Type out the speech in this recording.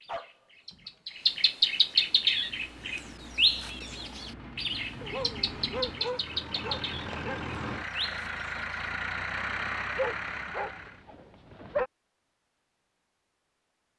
(no speech)